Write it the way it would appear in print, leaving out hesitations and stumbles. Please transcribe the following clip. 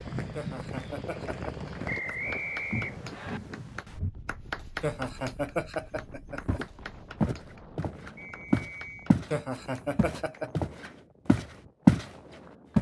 (no speech)